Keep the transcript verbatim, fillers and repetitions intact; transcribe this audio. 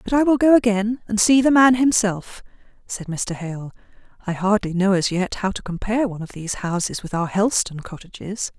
"But I will go again and see the man himself," said Mister Hale. "I hardly know as yet how to compare one of these houses with our Helston cottages."